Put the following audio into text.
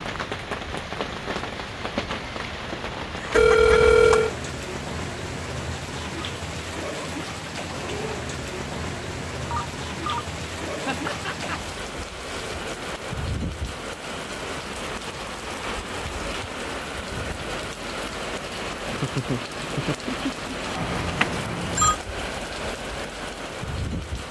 (no speech)